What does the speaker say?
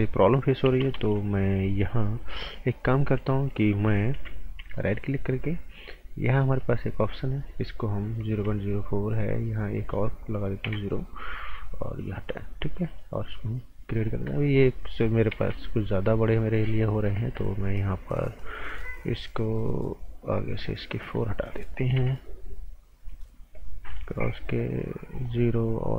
Problem face हो रही है। तो मैं यहाँ एक काम करता हूँ कि मैं राइट क्लिक करके यहाँ हमारे पास एक ऑप्शन है, इसको हम 0.04 है, यहाँ एक और लगा देता हूँ 0 और यहाँ 10, ठीक है। और इसको हम क्रिएट कर दें। अभी ये मेरे पास कुछ ज़्यादा बड़े मेरे लिए हो रहे हैं, तो मैं यहाँ पर इसको आगे से इसकी 4 हटा देते हैं, क्रॉस के 0 और